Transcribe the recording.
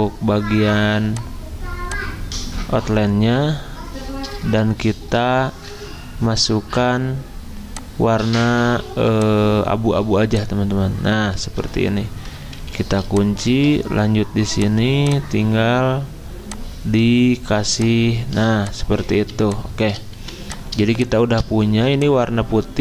bagian outline-nya dan kita masukkan warna abu-abu aja teman-teman. Nah seperti ini, kita kunci, lanjut di sini tinggal dikasih, nah seperti itu. Oke, jadi kita udah punya ini warna putih.